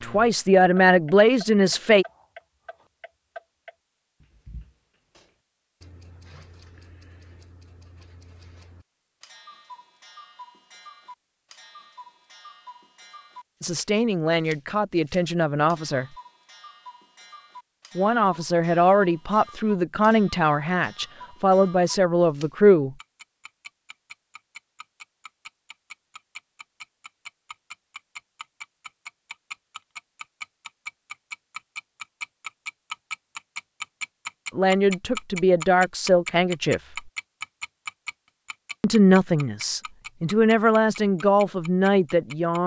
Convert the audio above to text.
Twice the automatic blazed in his face. The sustaining lanyard caught the attention of an officer. One officer had already popped through the conning tower hatch, followed by several of the crew. Lanyard took to be a dark silk handkerchief. Into nothingness, into an everlasting gulf of night that yawned.